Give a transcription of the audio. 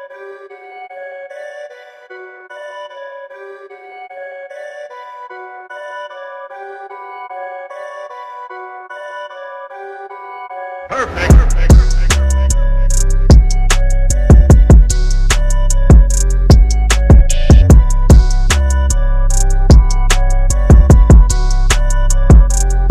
Perfect.